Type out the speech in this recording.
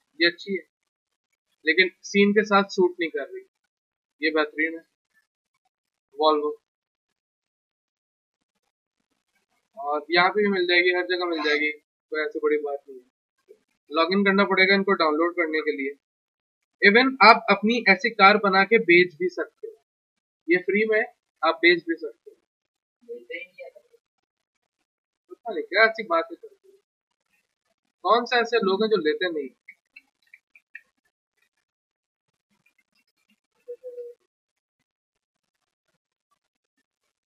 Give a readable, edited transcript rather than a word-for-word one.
ये अच्छी है लेकिन सीन के साथ सूट नहीं कर रही। ये बेहतरीन है वॉल्वो, और यहाँ पे भी मिल जाएगी, हर जगह मिल जाएगी, कोई ऐसी बड़ी बात नहीं है। लॉगिन करना पड़ेगा इनको डाउनलोड करने के लिए। इवन आप अपनी ऐसी कार बना के बेच भी सकते हो, ये फ्री में आप बेच भी सकते हो। क्या अच्छी बात है, कौन सा ऐसे लोग हैं जो लेते नहीं।